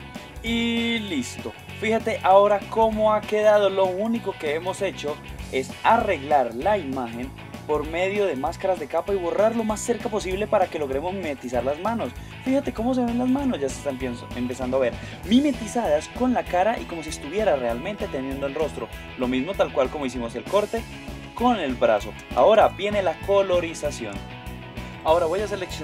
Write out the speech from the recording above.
Y listo. Fíjate ahora cómo ha quedado. Lo único que hemos hecho es arreglar la imagen por medio de máscaras de capa y borrar lo más cerca posible para que logremos mimetizar las manos. Fíjate cómo se ven las manos, ya se están empezando a ver mimetizadas con la cara y como si estuviera realmente teniendo el rostro. Lo mismo tal cual como hicimos el corte con el brazo. Ahora viene la colorización. Ahora voy a seleccionar